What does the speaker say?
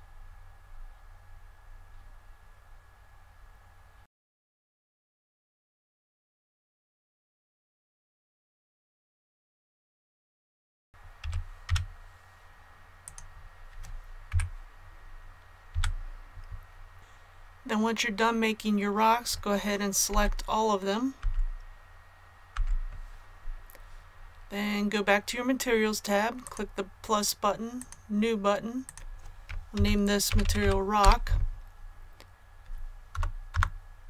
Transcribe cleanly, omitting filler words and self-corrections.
Then once you're done making your rocks, go ahead and select all of them. Then go back to your Materials tab, click the plus button, New button. I'll name this Material Rock.